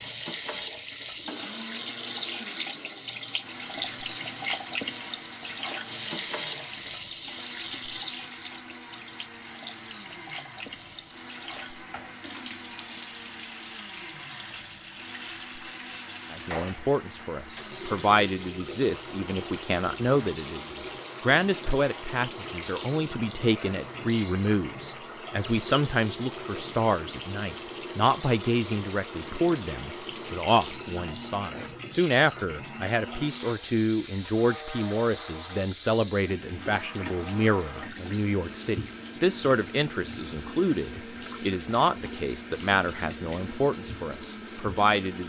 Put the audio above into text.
No importance for us, provided it exists even if we cannot know that it exists. Grandest poetic passages are only to be taken at free removes, as we sometimes look for stars at night, not by gazing directly toward them, but off to one side. Soon after, I had a piece or two in George P. Morris's then celebrated and fashionable Mirror of New York City. This sort of interest is included. It is not the case that matter has no importance for us, provided it